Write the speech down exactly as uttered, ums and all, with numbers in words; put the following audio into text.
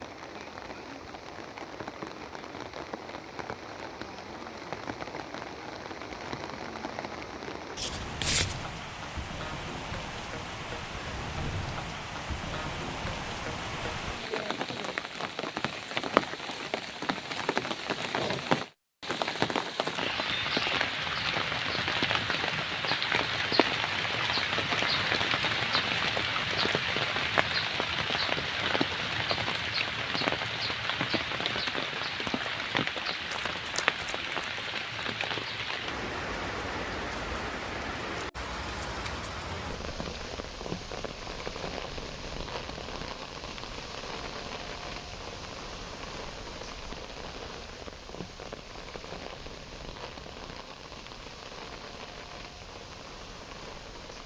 (no speech)